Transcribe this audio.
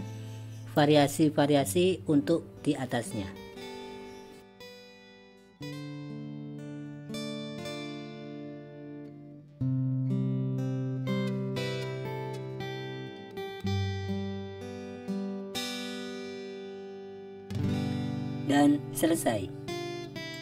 variasi-variasi untuk di atasnya. Dan selesai.